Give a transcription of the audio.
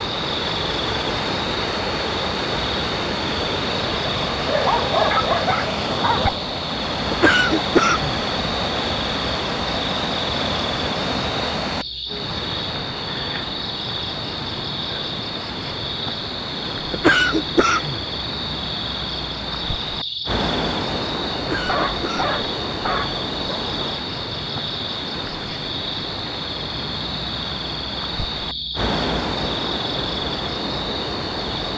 (no speech)